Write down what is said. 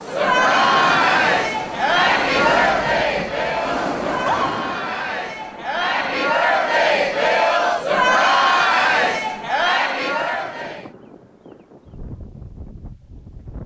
(no speech)